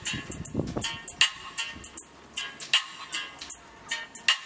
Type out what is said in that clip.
(no speech)